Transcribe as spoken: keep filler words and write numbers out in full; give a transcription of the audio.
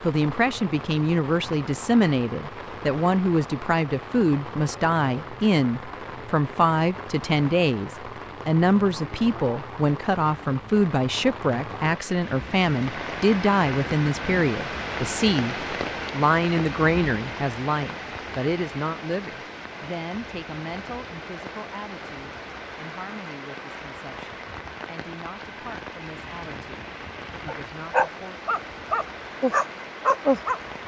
till the impression became universally disseminated that one who was deprived of food must die in from five to ten days, and numbers of people, when cut off from food by shipwreck, accident, or famine, did die within this period. The seed lying in the granary has life, but it is not living. Then take a mental and physical attitude in harmony with this conception, and do not depart from this attitude, because not the whole